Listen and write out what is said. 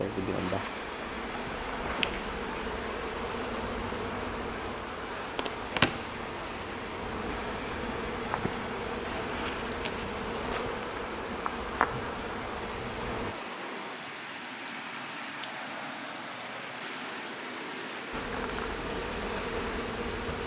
Lebih rendah.